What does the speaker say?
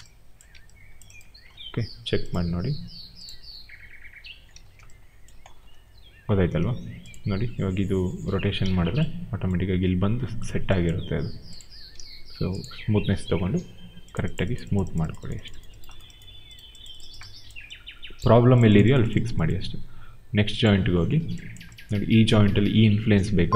Okay, check ಮಾಡಿ ನೋಡಿ. ಗೊತ್ತಾಯ್ತಲ್ವ? ನೋಡಿ, ಇವಾಗ ಇದು ರೊಟೇಷನ್ ಮಾಡಿದ್ರೆ ಆಟೋಮೆಟಿಕ್ಕಾಗಿ ಇಲ್ಲಿ ಬಂದು ಸೆಟ್ ಆಗಿರುತ್ತೆ ಅದು. ಸೊ ಸ್ಮೂತ್ನೆಸ್ ತೊಗೊಂಡು ಕರೆಕ್ಟಾಗಿ ಸ್ಮೂತ್ ಮಾಡ್ಕೊಳ್ಳಿ ಅಷ್ಟೆ. ಪ್ರಾಬ್ಲಮ್ ಎಲ್ಲಿದೆಯೋ ಅಲ್ಲಿ ಫಿಕ್ಸ್ ಮಾಡಿ ಅಷ್ಟೆ. ನೆಕ್ಸ್ಟ್ ಜಾಯಿಂಟ್ಗೆ ಹೋಗಿ ನೋಡಿ, ಈ ಜಾಯಿಂಟಲ್ಲಿ ಈ ಇನ್ಫ್ಲುಯೆನ್ಸ್ ಬೇಕು.